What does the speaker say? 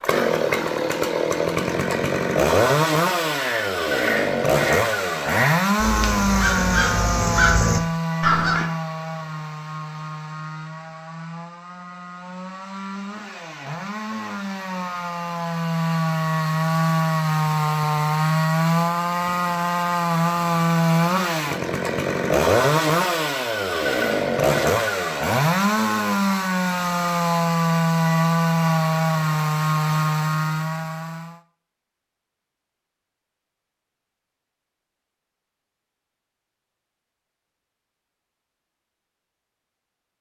(no speech)